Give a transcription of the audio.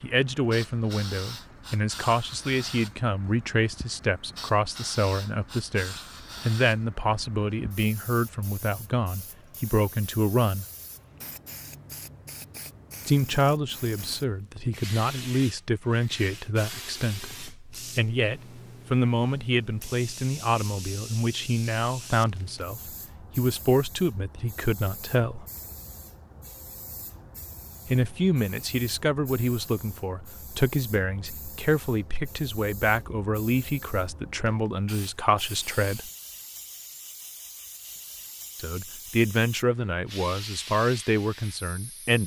He edged away from the window, and as cautiously as he had come, retraced his steps across the cellar and up the stairs. And then, the possibility of being heard from without gone, he broke into a run. It seemed childishly absurd that he could not at least differentiate to that extent. And yet, from the moment he had been placed in the automobile in which he now found himself, he was forced to admit that he could not tell. In a few minutes he discovered what he was looking for, took his bearings, carefully picked his way back over a leafy crust that trembled under his cautious tread. The adventure of the night was, as far as they were concerned, ended.